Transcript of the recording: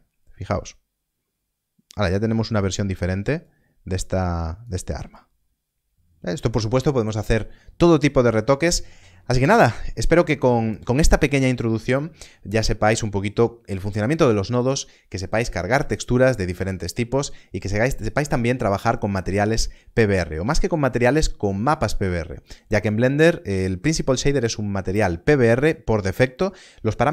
Fijaos. Ahora ya tenemos una versión diferente de este arma. Esto, por supuesto, podemos hacer todo tipo de retoques. Así que nada, espero que con esta pequeña introducción ya sepáis un poquito el funcionamiento de los nodos, que sepáis cargar texturas de diferentes tipos y que sepáis también trabajar con materiales PBR, o más que con materiales, con mapas PBR, ya que en Blender el Principal Shader es un material PBR por defecto. Los parámetros